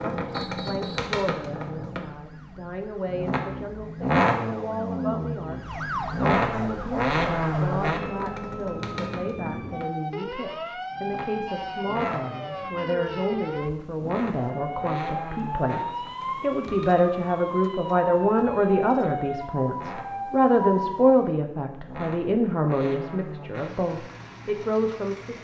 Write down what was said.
Blank floor there on the sky, dying away into the jungle thicket in the wall above the ark, and behind the blue sky broad flat stones that lay back at an easy pitch. In the case of small gardens, where there is only room for one bed or clump of peat plants, it would be better to have a group of either one or the other of these plants, rather than spoil the effect by the inharmonious mixture of both. It grows from